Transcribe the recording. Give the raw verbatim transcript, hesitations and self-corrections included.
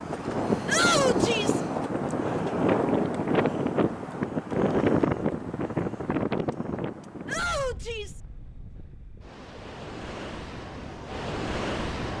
Oh, jeez! Oh, jeez!